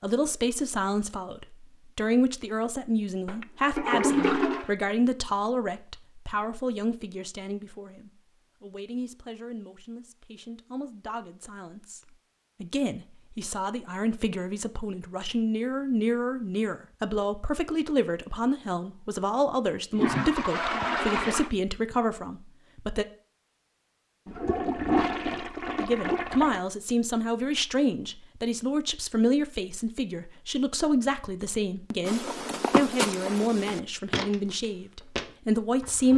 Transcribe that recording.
A little space of silence followed, during which the Earl sat musingly, half absently, regarding the tall, erect, powerful young figure standing before him, awaiting his pleasure in motionless, patient, almost dogged silence. Again, he saw the iron figure of his opponent rushing nearer, nearer, nearer. A blow perfectly delivered upon the helm was of all others the most difficult for the recipient to recover from, but that given to Myles it seemed somehow very strange that his lordship's familiar face and figure should look so exactly the same. Again, now heavier and more mannish from having been shaved, and the white seam